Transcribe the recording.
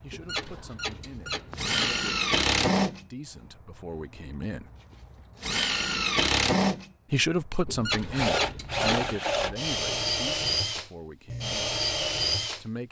He should have put something in it to make it decent before we came in. He should have put something in it to make it, at any rate, decent before we came in. To make